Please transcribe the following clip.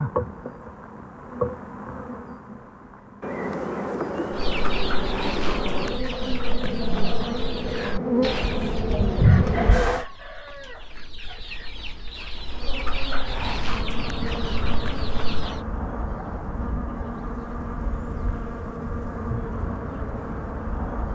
(no speech)